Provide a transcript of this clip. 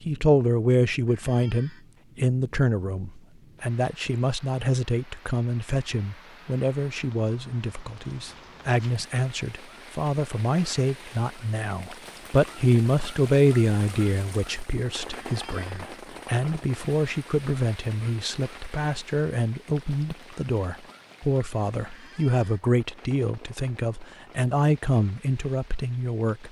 He told her where she would find him, in the Turner room, and that she must not hesitate to come and fetch him whenever she was in difficulties. Agnes answered, "Father, for my sake, not now." But he must obey the idea which pierced his brain, and before she could prevent him, he slipped past her and opened the door. "Poor father, you have a great deal to think of, and I come interrupting your work.